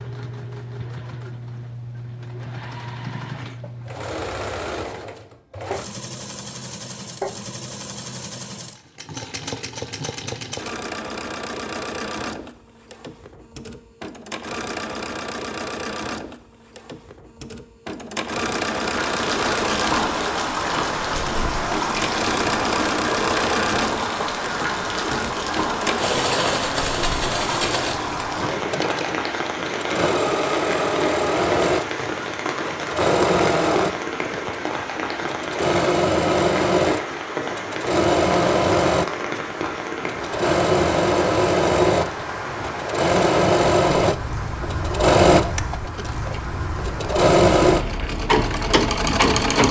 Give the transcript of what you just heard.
(no speech)